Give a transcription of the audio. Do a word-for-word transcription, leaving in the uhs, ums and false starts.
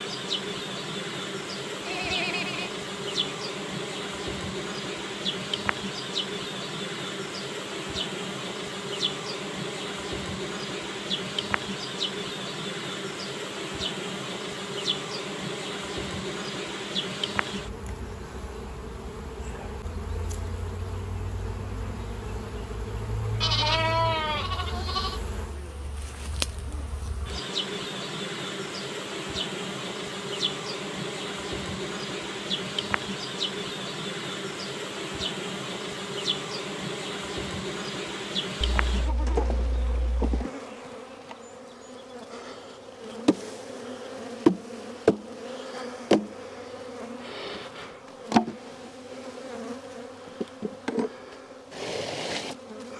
(no speech)